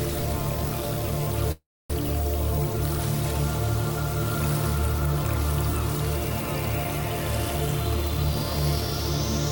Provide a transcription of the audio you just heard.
(no speech)